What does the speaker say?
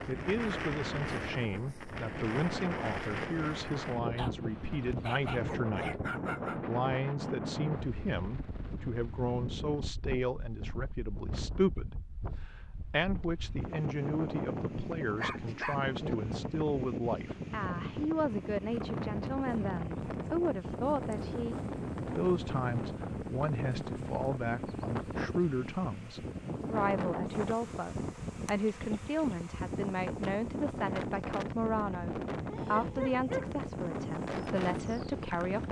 It is with a sense of shame that the wincing author hears his lines repeated night after night, lines that seem to him to have grown so stale and disreputably stupid, and which the ingenuity of the players contrives to instill with life. He was a good-natured gentleman then. Who would have thought that he... Those times one has to fall back on shrewder tongues. Rival at Udolpho, and whose concealment has been made known to the Senate by Count Morano, after the unsuccessful attempt of the latter to carry off